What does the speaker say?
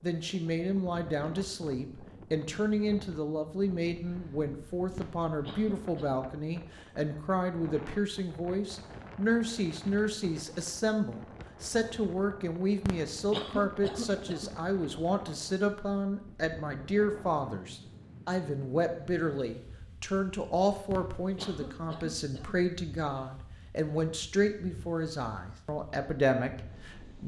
Then she made him lie down to sleep, and turning into the lovely maiden, went forth upon her beautiful balcony, and cried with a piercing voice, "Nursies, nursies, assemble! Set to work and weave me a silk carpet such as I was wont to sit upon at my dear father's." Ivan wept bitterly, turned to all 4 points of the compass and prayed to God, and went straight before his eyes. Epidemic.